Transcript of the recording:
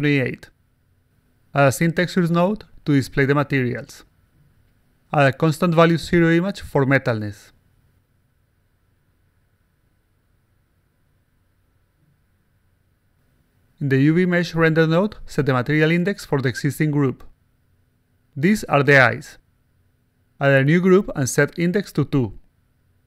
28. Add a scene textures node to display the materials. Add a constant value 0 image for metalness. In the UV mesh render node, set the material index for the existing group. These are the eyes. Add a new group and set index to 2.